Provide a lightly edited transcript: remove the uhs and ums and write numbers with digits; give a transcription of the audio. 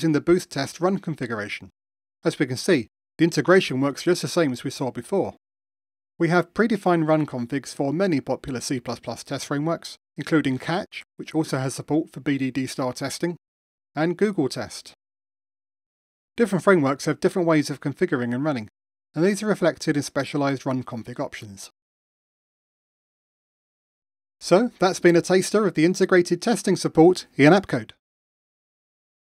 in the booth test run configuration. As we can see, the integration works just the same as we saw before. We have predefined run configs for many popular C++ test frameworks, including Catch, which also has support for BDD-style testing, and Google Test. Different frameworks have different ways of configuring and running, and these are reflected in specialized run config options. So, that's been a taster of the integrated testing support in AppCode.